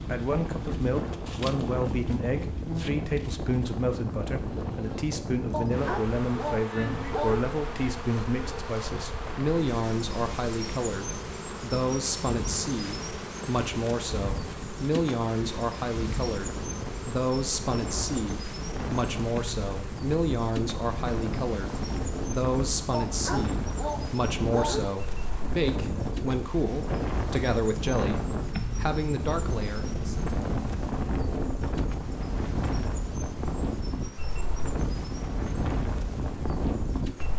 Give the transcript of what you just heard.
Add 1 cup of milk, 1 well-beaten egg, 3 tablespoons of melted butter, and a teaspoon of vanilla or lemon flavoring, or a level teaspoon of mixed spices. Mill yarns are highly colored. Those spun at sea, much more so. Mill yarns are highly colored. Those spun at sea, much more so. Mill yarns are highly colored. Those spun at sea, much more so. Bake, when cool, together with jelly, having the dark layer